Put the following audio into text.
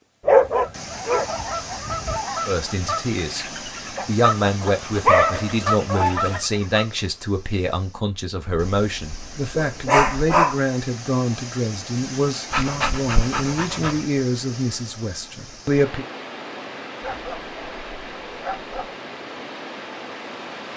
burst into tears. The young man wept with her, but he did not move and seemed anxious to appear unconscious of her emotion. The fact that Lady Grant had gone to Dresden was not long in reaching the ears of Mrs. Weston.